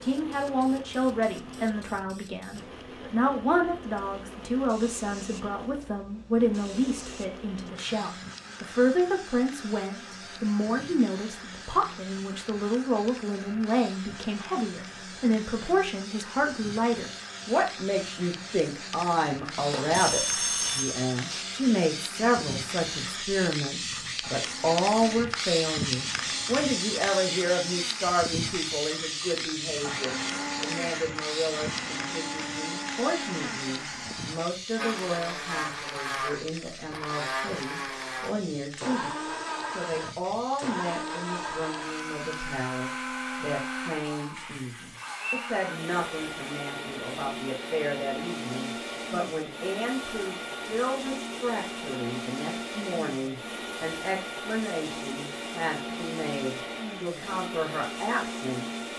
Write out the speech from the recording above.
The king had a walnut shell ready, and the trial began. But not one of the dogs the 2 eldest sons had brought with them would in the least fit into the shell. The further the prince went, the more he noticed that the pocket in which the little roll of linen lay became heavier, and in proportion his heart grew lighter. "What makes you think I'm a rabbit?" he asked. He made several such experiments, but all were failures. "When did you ever hear of me starving people into good behavior?" demanded Marilla indignantly. Fortunately, most of the royal counselors were in the Emerald City or near to it, so they all met in the throne room of the palace that same evening. They said nothing to Matthew about the affair that evening, but when Anne proved still refractory the next morning, an explanation had to be made to account for her absence